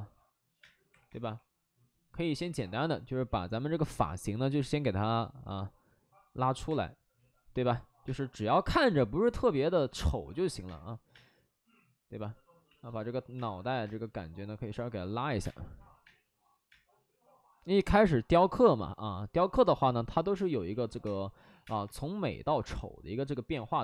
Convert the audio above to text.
对吧？可以先简单的就是把咱们这个发型呢，就先给它拉出来，对吧？就是只要看着不是特别的丑就行了啊，对吧？把这个脑袋这个感觉呢，可以稍微给它拉一下。一开始雕刻嘛，雕刻的话呢，它都是有一个这个从美到丑的一个这个变化。